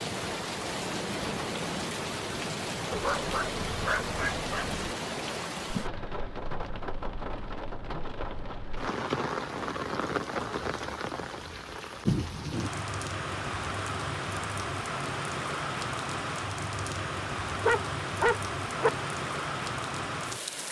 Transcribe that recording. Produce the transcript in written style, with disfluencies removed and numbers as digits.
(no speech)